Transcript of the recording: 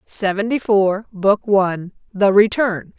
74, Book 1, The Return.